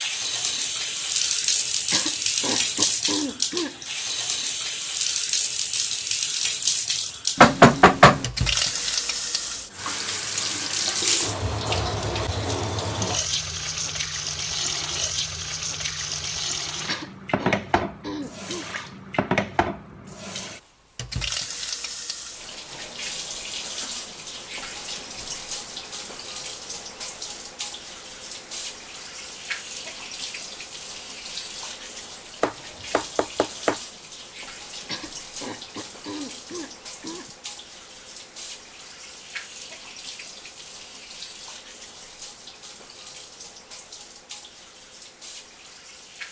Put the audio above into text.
(no speech)